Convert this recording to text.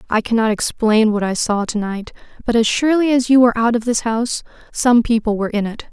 I cannot explain what I saw tonight, but as surely as you were out of this house, some people were in it.